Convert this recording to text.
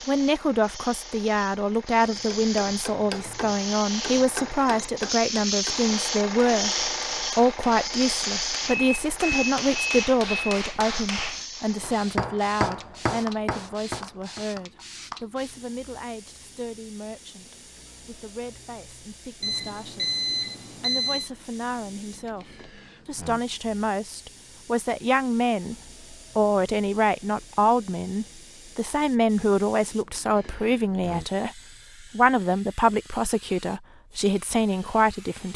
When Nekhludoff crossed the yard or looked out of the window and saw all this going on, he was surprised at the great number of things there were, all quite useless. But the assistant had not reached the door before it opened, and the sounds of loud, animated voices were heard. The voice of a middle-aged, sturdy merchant, with a red face and thick moustaches, and the voice of Fanarin himself. What astonished her most was that young men, or at any rate not old men, the same men who had always looked so approvingly at her, one of them, the public prosecutor, she had seen in quite a different